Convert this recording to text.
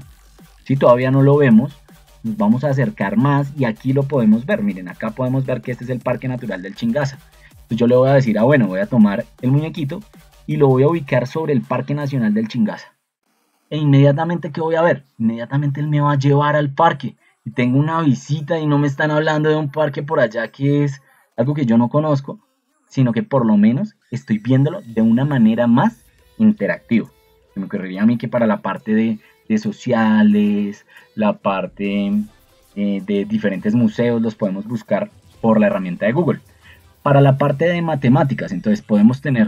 Si todavía no lo vemos, nos vamos a acercar más y aquí lo podemos ver. Miren, acá podemos ver que este es el Parque Natural del Chingaza. Entonces yo le voy a decir, bueno, voy a tomar el muñequito y lo voy a ubicar sobre el Parque Nacional del Chingaza. E inmediatamente, ¿qué voy a ver? Inmediatamente él me va a llevar al parque. Y tengo una visita y no me están hablando de un parque por allá que es algo que yo no conozco, sino que por lo menos estoy viéndolo de una manera más interactiva. Se me ocurriría a mí que para la parte de sociales, la parte de diferentes museos, los podemos buscar por la herramienta de Google. Para la parte de matemáticas, entonces podemos tener